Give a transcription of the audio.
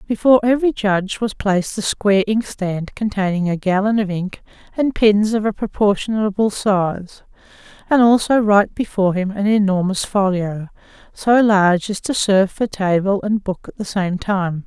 Before every judge was placed a square inkstand containing a gallon of ink and pens of a proportionable size, and also right before him an enormous folio, so large as to serve for table and book at the same time.